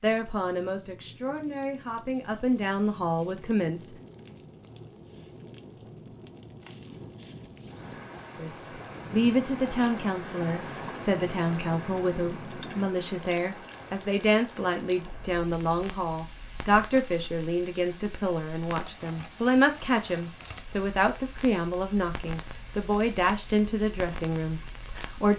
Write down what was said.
Thereupon a most extraordinary hopping up and down the hall was commenced. "Leave it to the town councillor," said the town council with a malicious air, as they danced lightly down the long hall. Dr. Fisher leaned against a pillar and watched them. "Well, I must catch him." So without the preamble of knocking, the boy dashed into the dressing room.